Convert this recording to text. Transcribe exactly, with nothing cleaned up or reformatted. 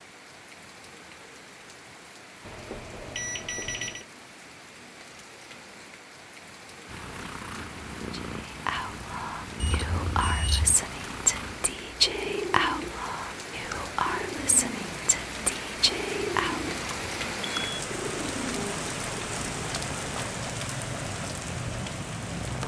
(no speech)